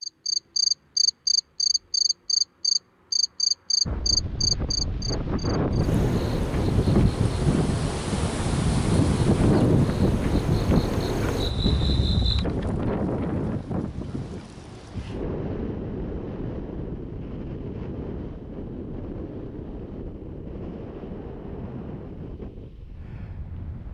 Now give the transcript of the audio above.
(no speech)